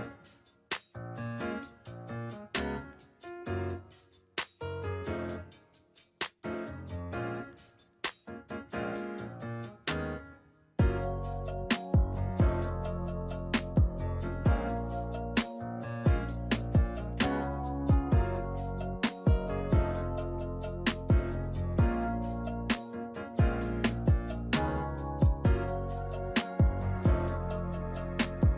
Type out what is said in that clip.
(no speech)